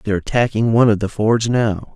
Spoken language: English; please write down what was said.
They're attacking one of the forts now.